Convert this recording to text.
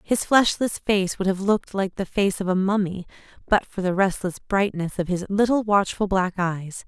His fleshless face would have looked like the face of a mummy, but for the restless brightness of his little watchful black eyes.